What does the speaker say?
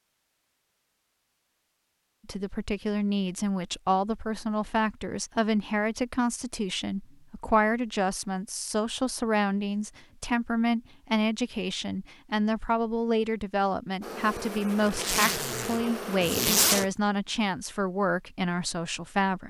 to the particular needs in which all the personal factors of inherited constitution, acquired adjustments, social surroundings, temperament, and education, and their probable later development have to be most tactfully weighed. There is not a chance for work in our social fabric.